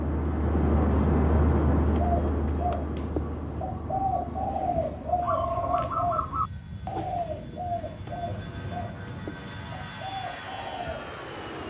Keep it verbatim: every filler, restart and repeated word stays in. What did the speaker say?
(no speech)